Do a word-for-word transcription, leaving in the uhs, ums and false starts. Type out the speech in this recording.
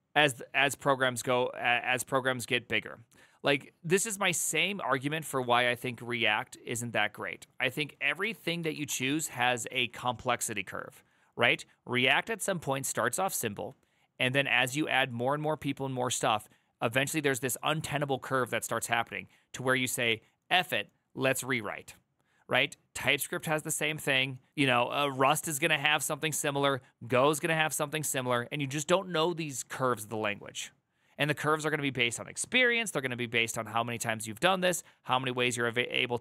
as as programs go as programs get bigger. Like, this is my same argument for why I think React isn't that great. I think everything that you choose has a complexity curve, right? React at some point starts off simple, and then as you add more and more people and more stuff, eventually there's this untenable curve that starts happening to where you say, F it, let's rewrite, right? TypeScript has the same thing. You know, uh, Rust is going to have something similar. Go is going to have something similar, and you just don't know these curves of the language. And the curves are going to be based on experience. They're going to be based on how many times you've done this, how many ways you're able